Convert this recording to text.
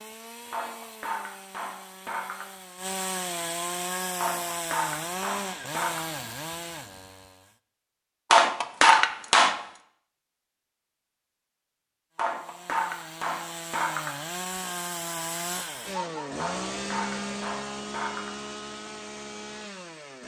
(no speech)